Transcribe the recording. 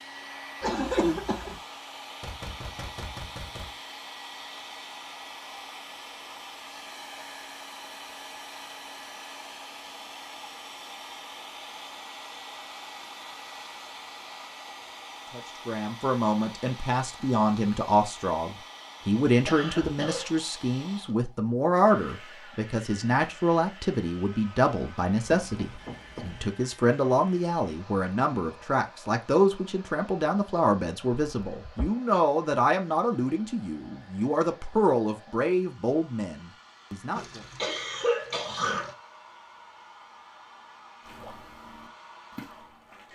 Touched Graham for a moment and passed beyond him to Ostrog. He would enter into the minister's schemes with the more ardor, because his natural activity would be doubled by necessity. He took his friend along the alley, where a number of tracks, like those which had trampled down the flower beds, were visible. "You know that I am not alluding to you. You are the pearl of brave, bold men. He's not going.